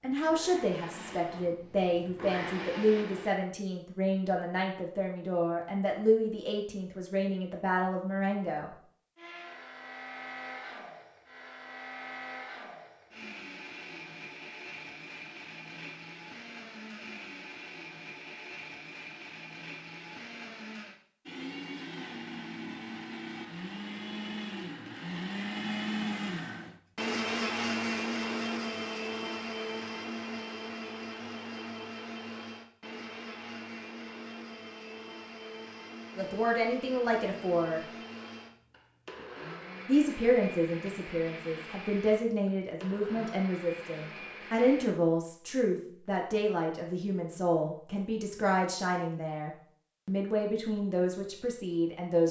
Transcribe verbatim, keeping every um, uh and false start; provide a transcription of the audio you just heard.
And how should they have suspected it, they who fancied that Louis the Seventeenth reigned on the ninth of Thermidor, and that Louis the Eighteenth was reigning at the battle of Marengo? Athwart anything like it afore. These appearances and disappearances have been designated as movement and resisting. At intervals, truth, that daylight of the human soul, can be descried shining there, midway between those which precede and those